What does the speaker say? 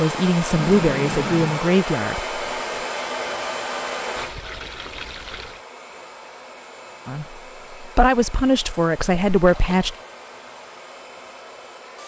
was eating some blueberries that grew in the graveyard. But I was punished for it because I had to wear patched